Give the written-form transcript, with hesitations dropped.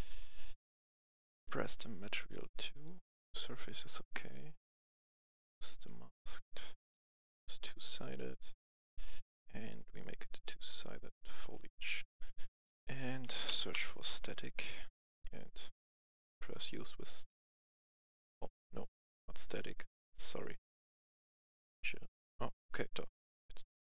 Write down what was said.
Press the material 2. Surface is okay. It's the masked. It's two-sided. And we make it a two-sided foliage. And search for static. And press use with. Oh, no, not static. Sorry. Oh, okay,